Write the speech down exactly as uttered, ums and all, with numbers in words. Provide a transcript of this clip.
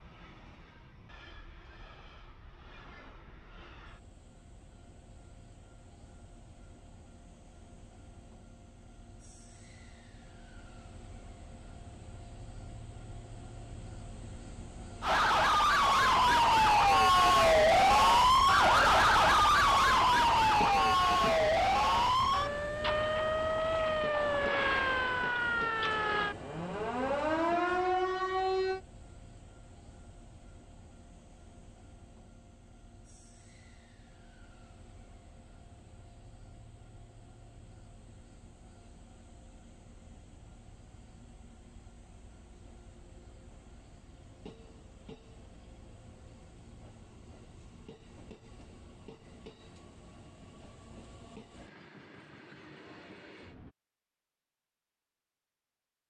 (no speech)